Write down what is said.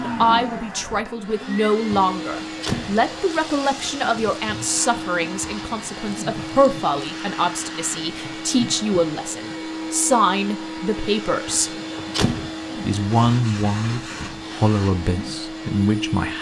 I will be trifled with no longer. Let the recollection of your aunt's sufferings in consequence of her folly and obstinacy teach you a lesson. Sign the papers. Is one wide, hollow abyss in which my